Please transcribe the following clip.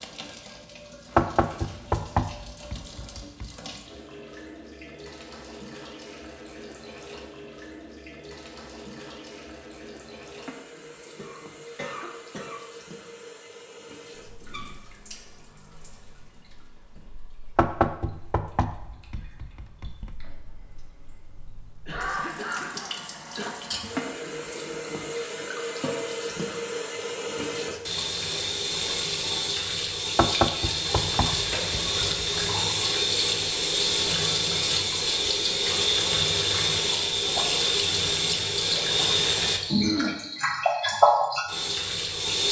(no speech)